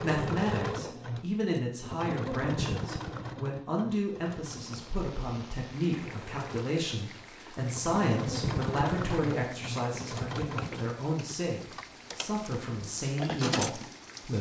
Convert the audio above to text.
Mathematics, even in its higher branches, when undue emphasis is put upon the technique of calculation, and science, when laboratory exercises are given for their own sake, suffer from the same evil.